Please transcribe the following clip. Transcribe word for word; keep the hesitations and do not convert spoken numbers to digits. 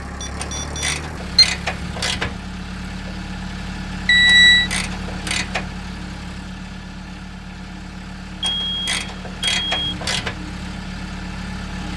(no speech)